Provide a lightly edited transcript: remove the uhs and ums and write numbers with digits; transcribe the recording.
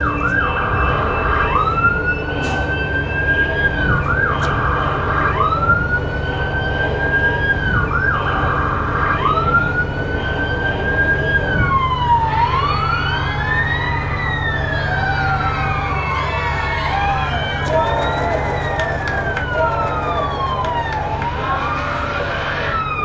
(no speech)